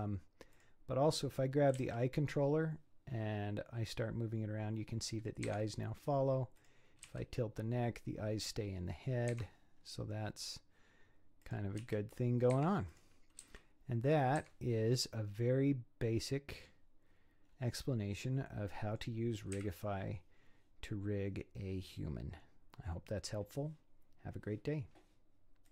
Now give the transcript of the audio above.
But also if I grab the eye controller and I start moving it around, you can see that the eyes now follow. If I tilt the neck, the eyes stay in the head. So that's kind of a good thing going on. And that is a very basic explanation of how to use Rigify to rig a human. I hope that's helpful. Have a great day.